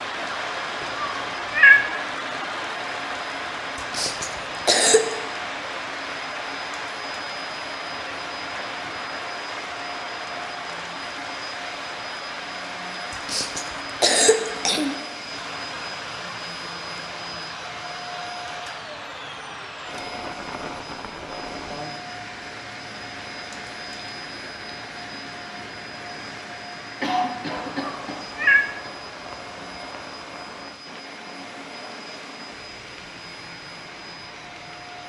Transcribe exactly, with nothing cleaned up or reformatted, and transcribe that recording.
(no speech)